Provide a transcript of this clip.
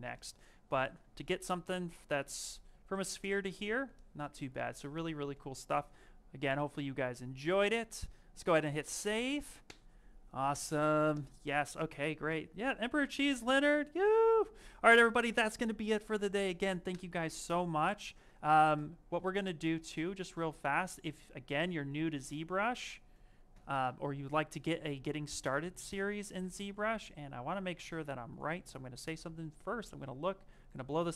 next. But to get something that's from a sphere to here, not too bad. So really, really cool stuff. Again, hopefully you guys enjoyed it. Let's go ahead and hit save. Awesome. Yes. Okay, great. Yeah, Emperor Cheese Leonard. Yoo! All right, everybody, that's going to be it for the day. Again, thank you guys so much. What we're going to do, too, just real fast, if, again, you're new to ZBrush, or you'd like to get a Getting Started series in ZBrush, and I want to make sure that I'm right, so I'm going to say something first. I'm going to blow this